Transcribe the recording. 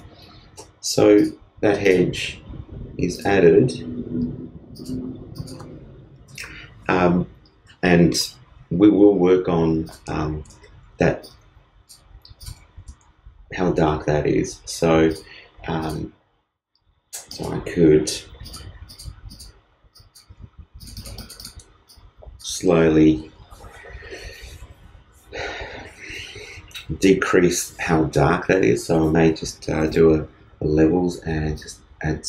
So that hedge is added, and we will work on that, how dark that is. So, so I could slowly decrease how dark that is. So I may just do a levels and just add